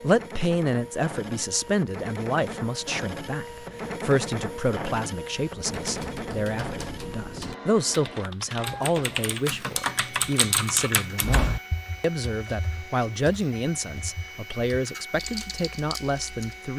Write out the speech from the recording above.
Let pain and its effort be suspended, and life must shrink back, first into protoplasmic shapelessness, thereafter into dust. Those silkworms have all that they wish for, even considerably more. They observe that, while judging the incense, a player is expected to take not less than 3